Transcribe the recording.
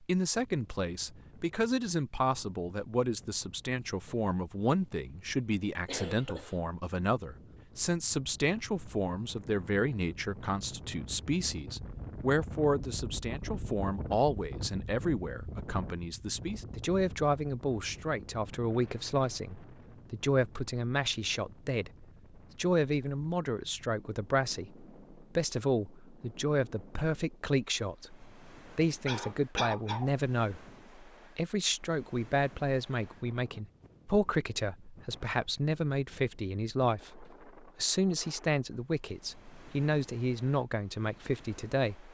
In the second place, because it is impossible that what is the substantial form of one thing should be the accidental form of another, since substantial forms of their very nature constitute species, wherefore the substantial form always and everywhere accompanies the species. The joy of driving a ball straight after a week of slicing, the joy of putting a mashie shot dead, the joy of even a moderate stroke with a brassy, best of all, the joy of the perfect cleek shot. These things a good player will never know. Every stroke we bad players make, we make in. Poor cricketer has perhaps never made 50 in his life. As soon as he stands at the wickets, he knows that he is not going to make 50 today.